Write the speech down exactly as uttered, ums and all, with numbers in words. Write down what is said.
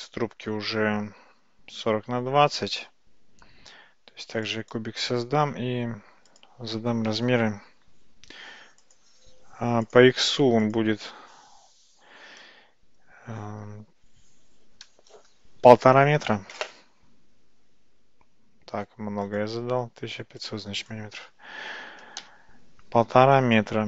трубки уже сорок на двадцать. То есть также кубик создам и задам размеры. По X он будет полтора метра. Так, много я задал. тысяча пятьсот, значит, миллиметров. Полтора метра.